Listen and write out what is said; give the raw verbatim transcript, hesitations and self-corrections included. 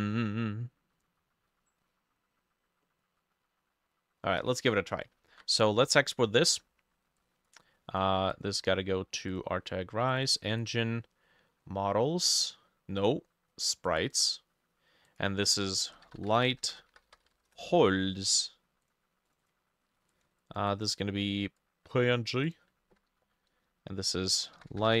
Mm-hmm. All right, let's give it a try. So let's export this. Uh, this got to go to Artag Rise, Engine, Models, no, Sprites. And this is Light Holds. Uh, this is going to be P N G. And this is Light